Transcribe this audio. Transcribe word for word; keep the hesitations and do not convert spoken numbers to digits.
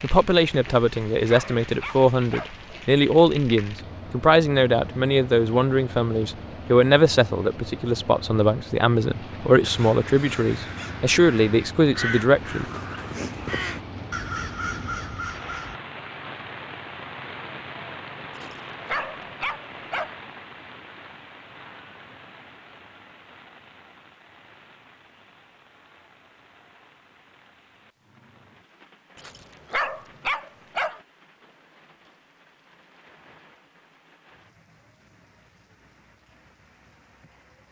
The population of Tabatinga is estimated at four hundred, nearly all Indians, comprising no doubt many of those wandering families who were never settled at particular spots on the banks of the Amazon or its smaller tributaries, assuredly the exquisites of the Directory.